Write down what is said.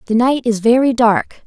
The night is very dark.